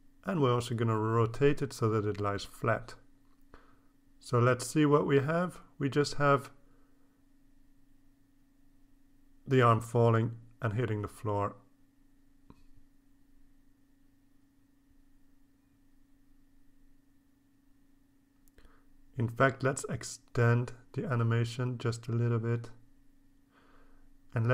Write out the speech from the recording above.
And we're also going to rotate it so that it lies flat. So let's see what we have. We just have the arm falling and hitting the floor. In fact, let's extend the animation just a little bit.